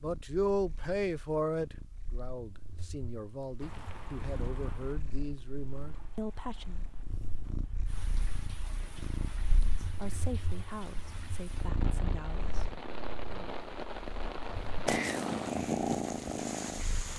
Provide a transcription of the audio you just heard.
But you'll pay for it, growled Signor Valdi, who had overheard these remarks. Ill passion are safely housed, save bats and owls.